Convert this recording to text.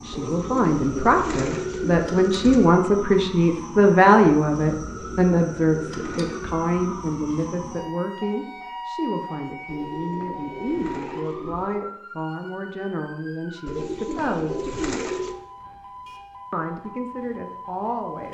She will find in practice that when she once appreciates the value of it and observes its kind and beneficent working, she will find it convenient and easy to apply it far more generally than she would suppose. Mind to be considered as always